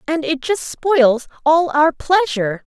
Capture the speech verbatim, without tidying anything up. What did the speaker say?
and it just spoils all our pleasure.